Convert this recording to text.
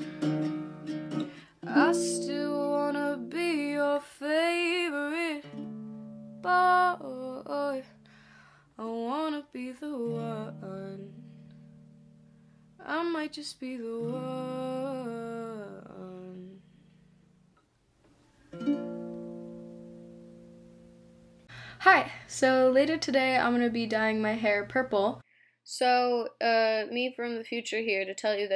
I still wanna be your favorite boy. I wanna be the one. I might just be the one. Hi, so later today I'm gonna be dyeing my hair purple. So, me from the future here to tell you that